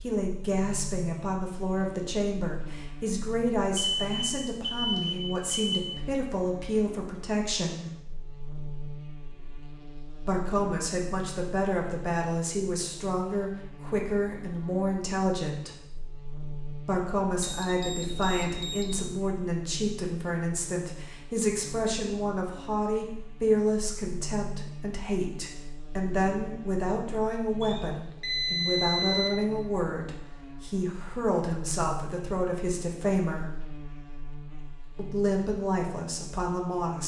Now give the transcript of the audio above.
He lay gasping upon the floor of the chamber, his great eyes fastened upon me in what seemed a pitiful appeal for protection. Barcomas had much the better of the battle as he was stronger, quicker, and more intelligent. Barcomas eyed the defiant and insubordinate chieftain for an instant, his expression one of haughty, fearless contempt and hate, and then, without drawing a weapon, and without uttering a word, he hurled himself at the throat of his defamer. Limp and lifeless upon the moss,